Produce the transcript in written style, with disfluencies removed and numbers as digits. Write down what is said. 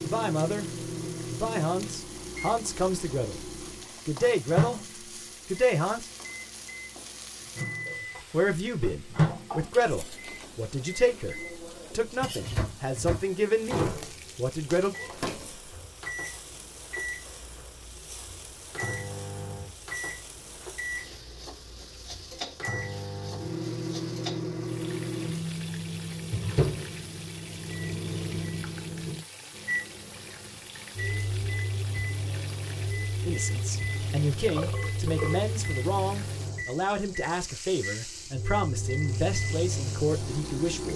Goodbye, Mother. Goodbye, Hans. Hans comes to Gretel. Good day, Gretel. Good day, Hans. Where have you been? With Gretel. What did you take her? Took nothing. Had something given me. What did Gretel... Innocence. And your king, to make amends for the wrong, allowed him to ask a favor and promised him the best place in the court that he could wish for.